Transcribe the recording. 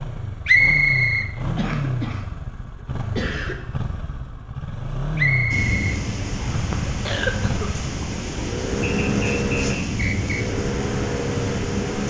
(no speech)